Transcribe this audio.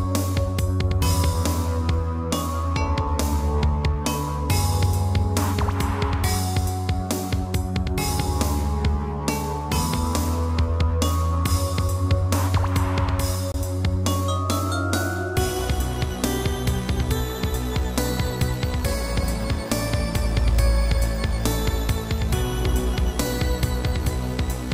(no speech)